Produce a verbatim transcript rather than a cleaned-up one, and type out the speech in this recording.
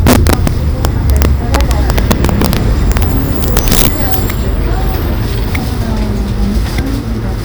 (no speech)